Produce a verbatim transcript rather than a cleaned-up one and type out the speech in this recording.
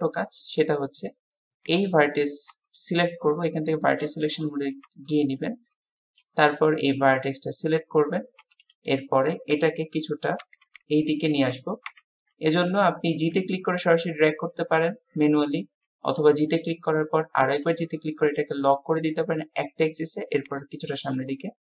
ছোট্ট কাজ, সেটা হচ্ছে এই ভার্টেক্স সিলেক্ট করব, এখান থেকে ভার্টেক্স সিলেকশন মোডে গিয়ে নেবেন, তারপর এই ভার্টেক্সটা সিলেক্ট করবেন, এরপরে এটাকে কিছুটা এই দিকে নিয়ে আসবো। এজন্য আপনি জিতে ক্লিক করে সরাসরি ড্র্যাগ করতে পারেন ম্যানুয়ালি, অথবা জিতে ক্লিক করার পর আরো একবার জিতে ক্লিক করে এটাকে লক করে দিতে পারেন একটা এক্সিসে, এরপর কিছুটা সামনের দিকে